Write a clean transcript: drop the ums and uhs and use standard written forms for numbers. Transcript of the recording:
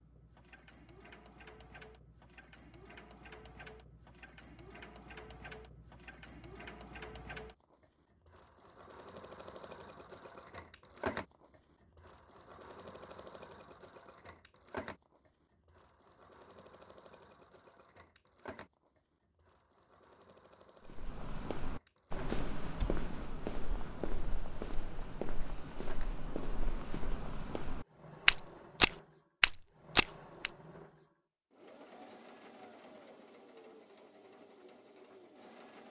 (no speech)